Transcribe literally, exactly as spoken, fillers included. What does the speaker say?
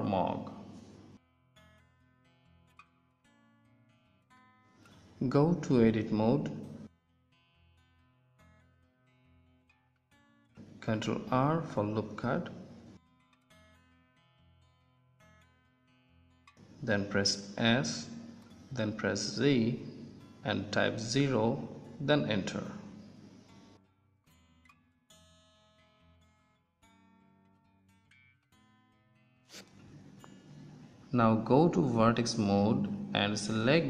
mog. Go to edit mode. Control R for loop cut. Then press S, then press Z and type zero, then enter. Now go to vertex mode and select